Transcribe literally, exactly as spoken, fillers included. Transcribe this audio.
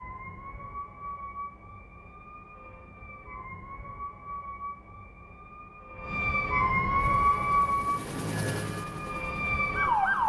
(no speech)